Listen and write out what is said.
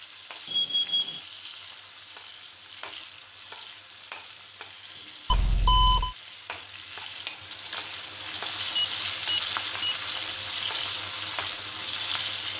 (no speech)